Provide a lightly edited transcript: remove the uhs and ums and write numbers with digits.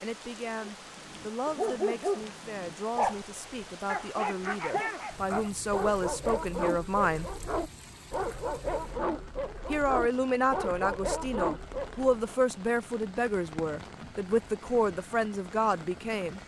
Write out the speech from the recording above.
and it began, "The love that makes me fair draws me to speak about the other leader, by whom so well is spoken here of mine. Here are Illuminato and Agostino, who of the first barefooted beggars were, that with the cord the friends of God became.